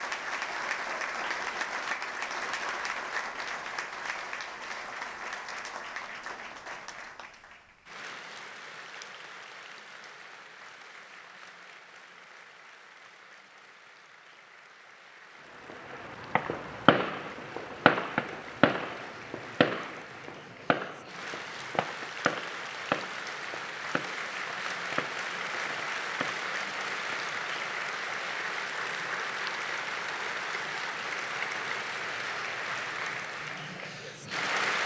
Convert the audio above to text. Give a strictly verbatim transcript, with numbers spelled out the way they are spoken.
(no speech)